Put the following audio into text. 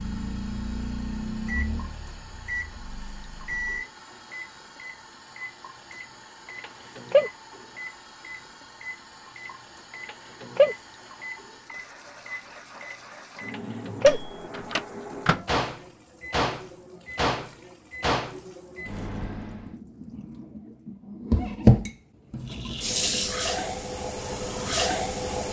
(no speech)